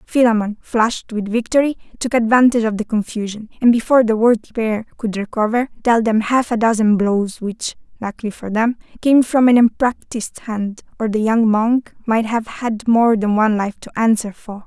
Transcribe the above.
Philemon, flushed with victory, took advantage of the confusion, and before the worthy pair could recover, dealt them 6 blows which, luckily for them, came from an unpracticed hand, or the young monk might have had more than one life to answer for.